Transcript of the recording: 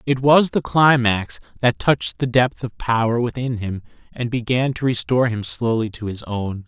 It was the climax that touched the depth of power within him and began to restore him slowly to his own.